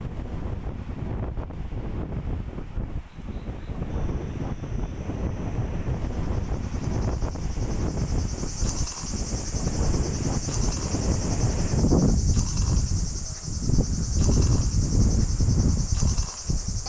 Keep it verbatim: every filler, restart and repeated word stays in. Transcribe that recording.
(no speech)